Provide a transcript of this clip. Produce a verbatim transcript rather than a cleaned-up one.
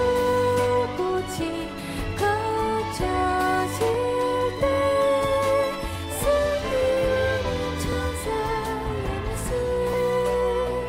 (no speech)